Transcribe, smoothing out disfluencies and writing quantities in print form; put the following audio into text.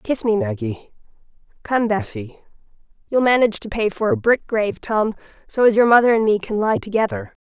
Kiss me, Maggie. Come, Bessie. You'll manage to pay for a brick grave, Tom, so as your mother and me can lie together.